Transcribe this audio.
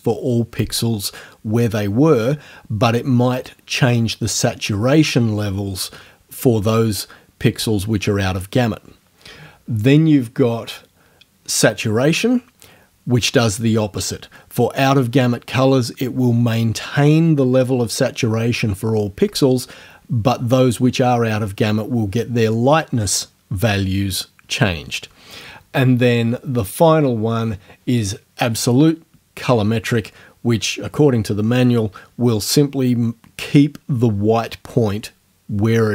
for all pixels where they were, but it might change the saturation levels for those pixels which are out of gamut. Then you've got saturation, which does the opposite. For out of gamut colors, it will maintain the level of saturation for all pixels, but those which are out of gamut will get their lightness values changed. And then the final one is absolute colorimetric, which according to the manual will simply keep the white point where